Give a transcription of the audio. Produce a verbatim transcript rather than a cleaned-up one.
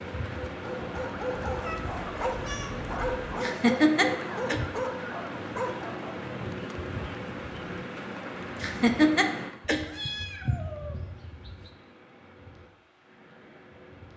(no speech)